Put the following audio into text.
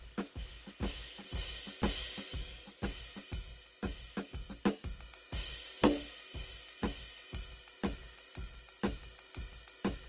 (no speech)